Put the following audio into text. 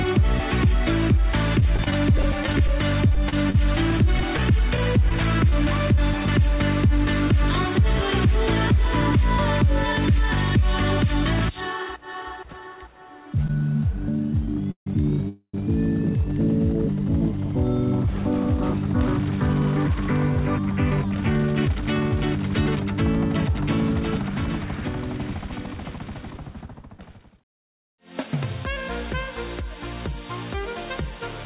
(no speech)